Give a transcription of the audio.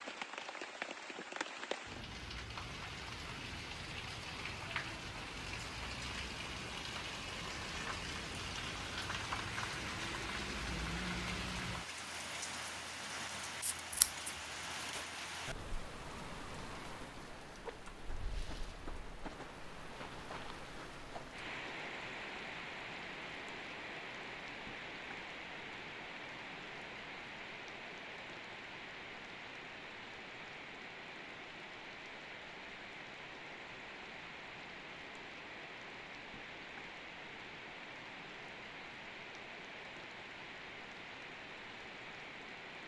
(no speech)